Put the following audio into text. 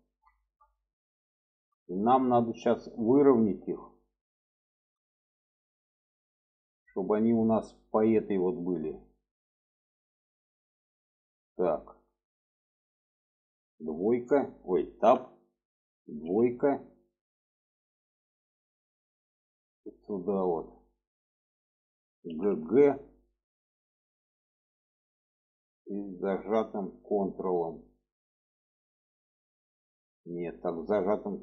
И нам надо сейчас выровнять их, чтобы они у нас по этой вот были. Так. Двойка. Ой, тап. Двойка. Сюда вот. ГГ. И с зажатым контролом. Нет, так с зажатым